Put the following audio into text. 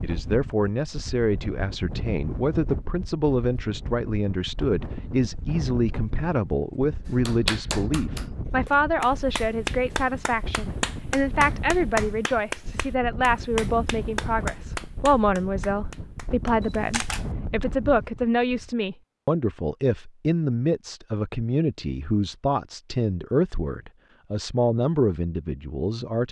It is therefore necessary to ascertain whether the principle of interest rightly understood is easily compatible with religious belief. My father also showed his great satisfaction, and in fact everybody rejoiced to see that at last we were both making progress. "Well, mademoiselle," replied the Breton, "if it's a book, it's of no use to me." Wonderful if, in the midst of a community whose thoughts tend earthward, a small number of individuals are